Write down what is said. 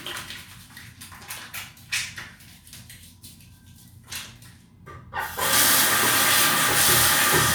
(no speech)